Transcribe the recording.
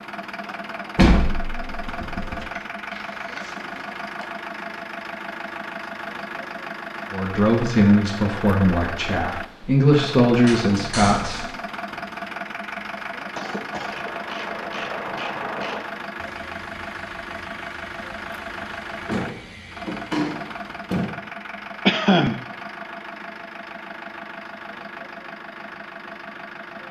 or drove his enemies before him like chaff. English soldiers and Scots